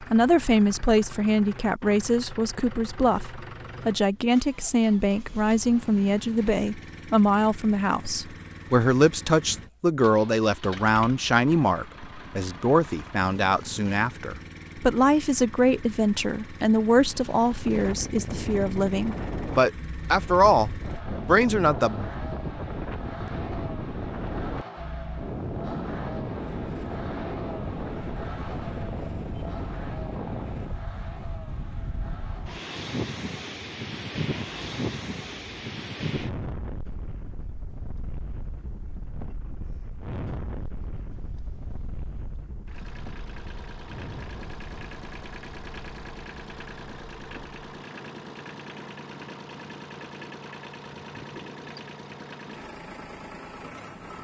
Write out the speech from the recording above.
Another famous place for handicap races was Cooper's Bluff, a gigantic sandbank rising from the edge of the bay, a mile from the house. Where her lips touched the girl, they left a round, shiny mark, as Dorothy found out soon after. But life is a great adventure, and the worst of all fears is the fear of living. But, after all, brains are not the...